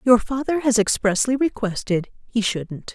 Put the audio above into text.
Your father has expressly requested he shouldn't.